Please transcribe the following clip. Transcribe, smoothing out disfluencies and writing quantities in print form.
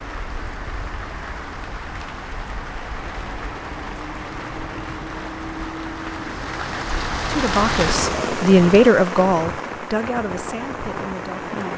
To the Bacchus, the invader of Gaul, dug out of a sand pit in the Dauphiné.